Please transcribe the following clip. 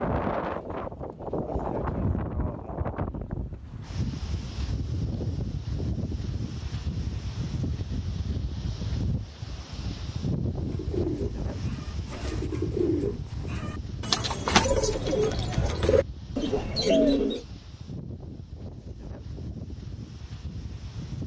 (no speech)